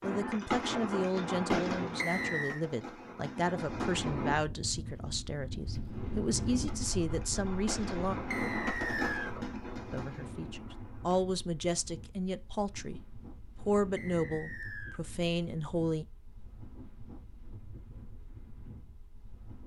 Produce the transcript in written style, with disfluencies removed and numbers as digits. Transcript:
The complexion of the old gentlewoman was naturally livid, like that of a person vowed to secret austerities. It was easy to see that some recent alarm over her features. All was majestic and yet paltry, poor but noble, profane and holy.